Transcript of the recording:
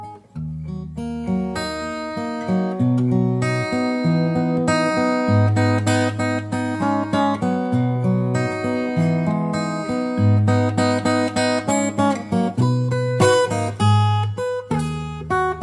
(no speech)